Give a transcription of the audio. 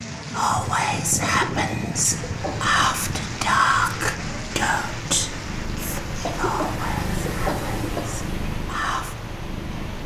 always happens after dark. Don't. It always happens after